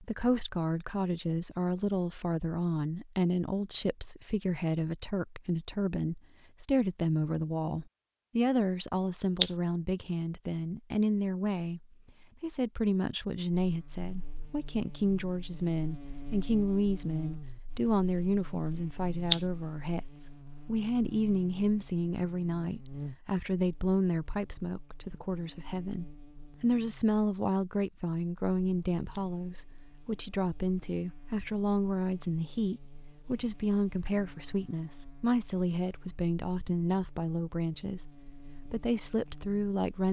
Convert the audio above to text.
The Coast Guard cottages are a little farther on, and an old ship's figurehead of a Turk in a turban stared at them over the wall. The others all assembled around Big Hand then, and in their way, they said pretty much what Genet had said. Why can't King George's men and King Louis's men do on their uniforms and fight it out over our heads? We had evening hymn singing every night after they'd blown their pipe smoke to the quarters of heaven. And there's a smell of wild grapevine growing in damp hollows, which you drop into after long rides in the heat, which is beyond compare for sweetness. My silly head was banged often enough by low branches, but they slipped through like